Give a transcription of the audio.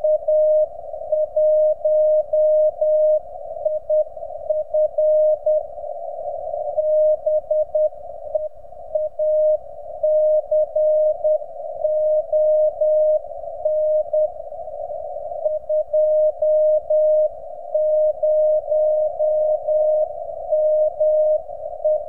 (no speech)